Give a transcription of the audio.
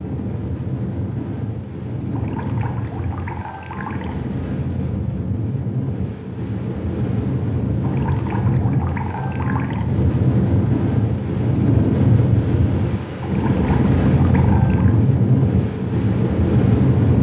(no speech)